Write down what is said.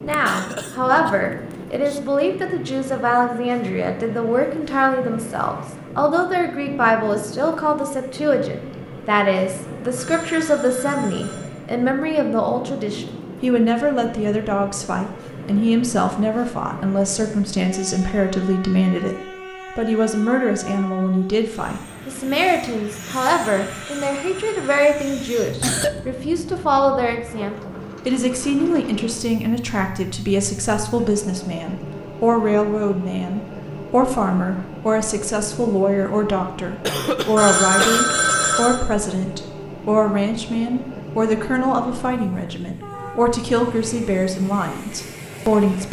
Now, however, it is believed that the Jews of Alexandria did the work entirely themselves, although their Greek Bible is still called the Septuagint, that is, the scriptures of the 70, in memory of the old tradition. He would never let the other dogs fight, and he himself never fought unless circumstances imperatively demanded it. But he was a murderous animal when he did fight. The Samaritans, however, in their hatred of everything Jewish, refused to follow their example. It is exceedingly interesting and attractive to be a successful businessman, or railroad man, or farmer, or a successful lawyer or doctor, or a writer, or a president, or a ranchman, or the colonel of a fighting regiment, or to kill grizzly bears and lions.